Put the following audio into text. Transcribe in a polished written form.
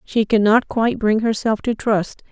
She could not quite bring herself to trust